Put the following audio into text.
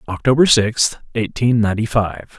October 6, 1895.